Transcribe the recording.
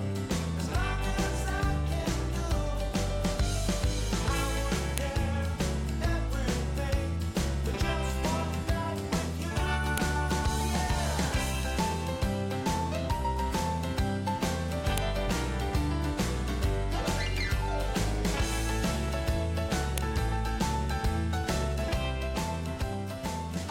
(no speech)